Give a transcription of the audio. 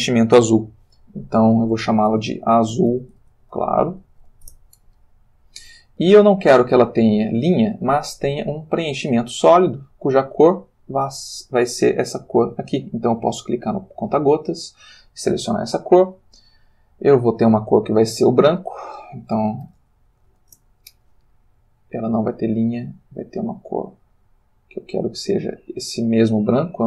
preenchimento azul. Então eu vou chamá-la de azul claro. E eu não quero que ela tenha linha, mas tenha um preenchimento sólido, cuja cor vai ser essa cor aqui. Então eu posso clicar no conta-gotas, selecionar essa cor. Eu vou ter uma cor que vai ser o branco, então ela não vai ter linha, vai ter uma cor que eu quero que seja esse mesmo branco.